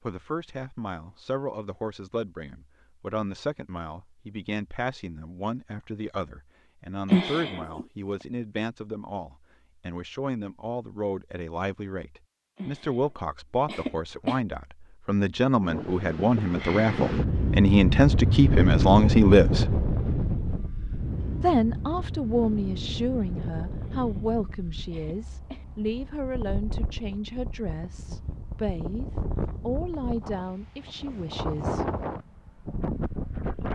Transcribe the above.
For the first half-mile several of the horses led Brigham, but on the second mile he began passing them one after the other, and on the third mile he was in advance of them all, and was showing them all the road at a lively rate. Mr. Wilcox bought the horse at Wyandotte from the gentleman who had won him at the raffle, and he intends to keep him as long as he lives. Then, after warmly assuring her how welcome she is, leave her alone to change her dress, bathe, or lie down if she wishes.